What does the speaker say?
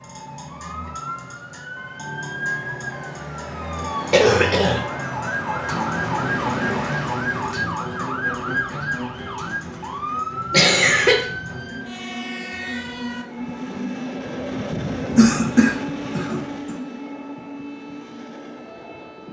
(no speech)